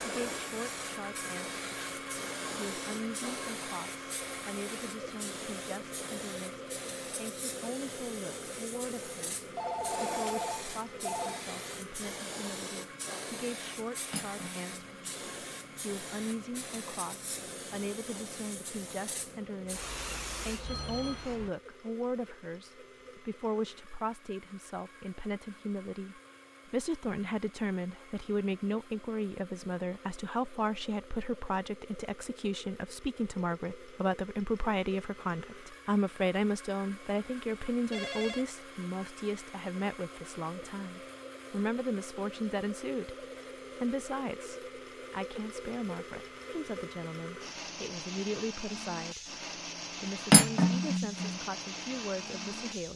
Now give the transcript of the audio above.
He gave short, sharp answers. He was uneasy and cross, unable to discern between jest and earnest, anxious only for a look, a word of his, before which to prostrate himself in penitent humility. He gave short, sharp answers. He was uneasy and cross, unable to discern between jest and earnest, anxious only for a look, a word of hers, before which to prostrate himself in penitent humility. Mr. Thornton had determined that he would make no inquiry of his mother as to how far she had put her project into execution of speaking to Margaret about the impropriety of her conduct. "I'm afraid I must own that I think your opinions are the oldest and mustiest I have met with this long time. Remember the misfortunes that ensued. And besides, I can't spare Margaret," said the gentleman. It was immediately put aside. But Mr. Thornton's eager senses caught some few words of Mr. Hale